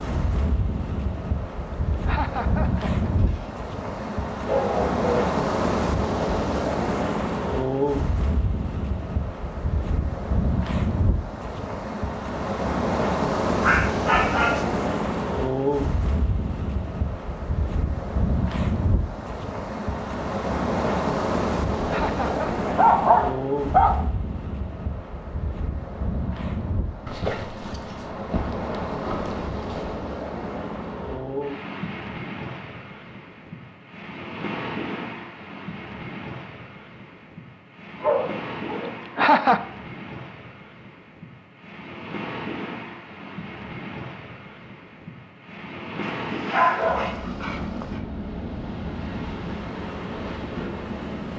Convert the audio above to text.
Oh, oh, oh. Oh,